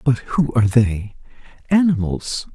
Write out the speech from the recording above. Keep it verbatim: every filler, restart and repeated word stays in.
But who are they? Animals.